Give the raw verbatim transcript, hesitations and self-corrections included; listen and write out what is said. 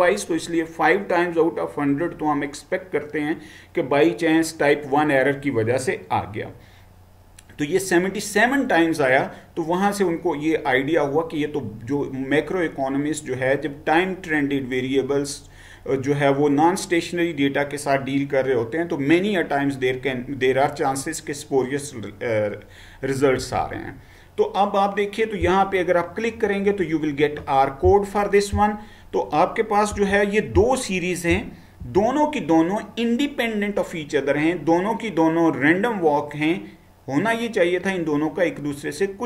Wise, तो इसलिए five times out of hundred तो हम एक्सपेक्ट करते हैं कि by chance type one error की वजह से आ गया। तो ये सतहत्तर टाइम्स आया, तो वहाँ से उनको ये आइडिया हुआ कि ये तो जो मैक्रो इकोनॉमिस्ट जो है जब टाइम ट्रेंडेड वेरिएबल्स जो है वो नॉन स्टेशनरी डेटा के साथ डील कर रहे होते हैं तो many a times there can there are chances के स्पोरियस रिजल्ट्स आ रहे हैं। तो अब आप देखिए, तो यहाँ पे अगर आप क्लिक करेंगे तो you will get R code for this one. तो आपके पास जो है ये दो सीरीज हैं, दोनों की दोनों इंडिपेंडेंट ऑफ ईच अदर हैं, दोनों की दोनों रैंडम वॉक हैं। होना ये चाहिए था इन दोनों का एक दूसरे से